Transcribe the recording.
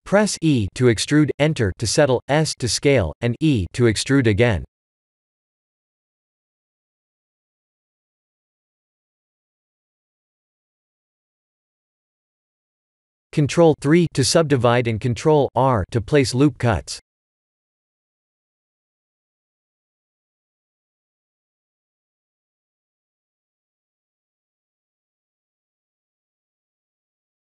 Press E to extrude, Enter to settle, S to scale, and E to extrude again. Ctrl 3 to subdivide and Ctrl R to place loop cuts.